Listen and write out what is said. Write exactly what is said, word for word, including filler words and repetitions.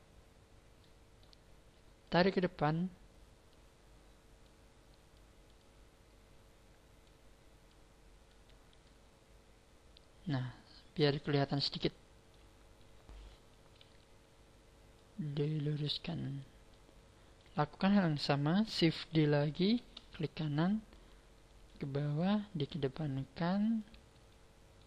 Tarik ke depan. Nah, biar kelihatan sedikit. Diluruskan. Lakukan hal yang sama, Shift D lagi, klik kanan, ke bawah, dikedepankan,